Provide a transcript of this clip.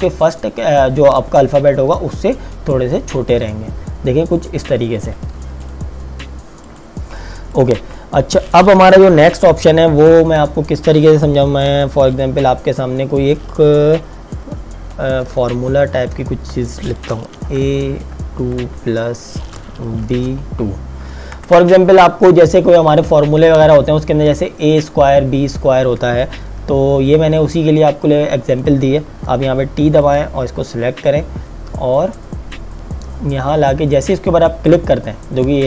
के फर्स्ट जो आपका अल्फ़ाबेट होगा उससे थोड़े से छोटे रहेंगे। देखिए कुछ इस तरीके से। ओके, अच्छा अब हमारा जो नेक्स्ट ऑप्शन है वो मैं आपको किस तरीके से समझाऊँ। मैं फॉर एग्जांपल आपके सामने कोई एक फार्मूला टाइप की कुछ चीज़ लिखता हूँ, A2 + B2। फॉर एग्जांपल आपको जैसे कोई हमारे फार्मूले वगैरह होते हैं उसके अंदर जैसे A² B² होता है, तो ये मैंने उसी के लिए आपको एग्जांपल दी है। आप यहाँ पे T दबाएं और इसको सिलेक्ट करें और यहाँ लाके जैसे इसके ऊपर आप क्लिक करते हैं, जो कि